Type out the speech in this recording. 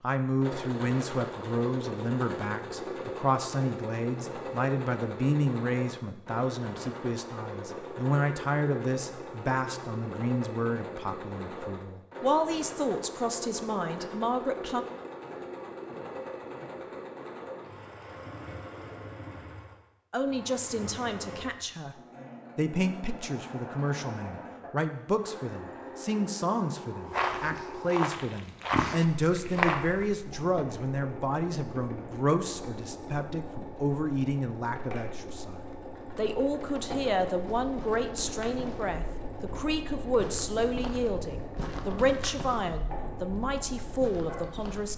I move through windswept groves of limber backs, across sunny glades, lighted by the beaming rays from 1,000 obsequious eyes, and when I tired of this, basked on the green's word of popular approval. While these thoughts crossed his mind, Margaret clung. Only just in time to catch her. They paint pictures for the commercial men, write books for them, sing songs for them, act plays for them, and dose them with various drugs when their bodies have grown gross or dyspeptic from overeating and lack of exercise. They all could hear the one great straining breath, the creak of wood slowly yielding, the wrench of iron, the mighty fall of the ponderous